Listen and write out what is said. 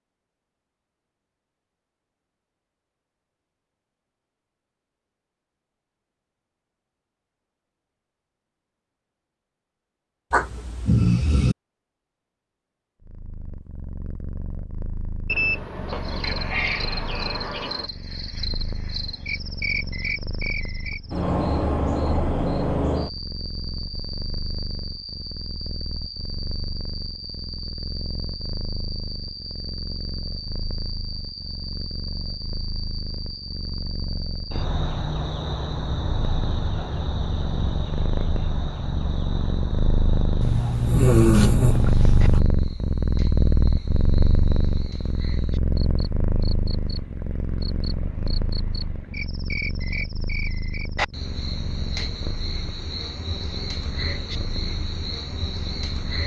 (no speech)